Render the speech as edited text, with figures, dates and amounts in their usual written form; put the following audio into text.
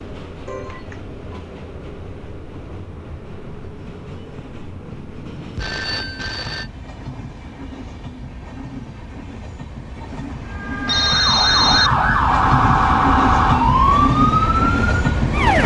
(no speech)